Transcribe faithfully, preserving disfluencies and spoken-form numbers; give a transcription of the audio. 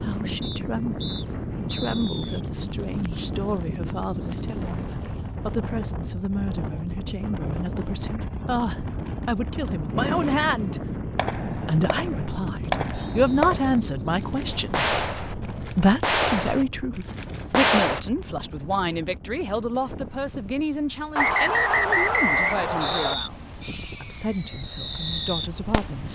How she trembles, trembles at the strange story her father is telling her, of the presence of the murderer in her chamber and of the pursuit. Ah, I would kill him with my own hand! And I replied, you have not answered my question. That is the very truth. Dick Milton, flushed with wine in victory, held aloft the purse of guineas and challenged anyone in the room to fight in three rounds. Absent himself from his daughter's apartments.